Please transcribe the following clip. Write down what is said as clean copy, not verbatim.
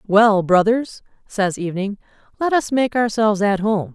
"Well, brothers," says Evening, "let us make ourselves at home.